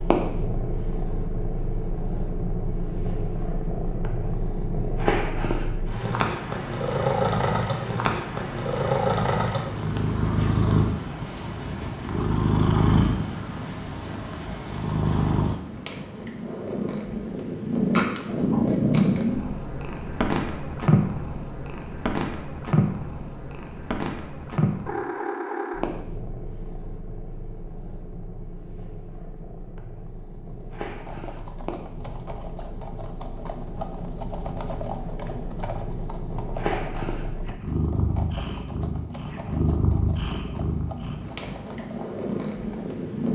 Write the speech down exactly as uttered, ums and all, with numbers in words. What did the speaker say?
(no speech)